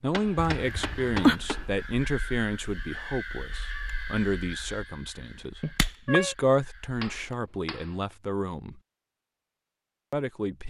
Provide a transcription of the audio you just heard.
Knowing by experience that interference would be hopeless under these circumstances, Miss Garth turned sharply and left the room, radically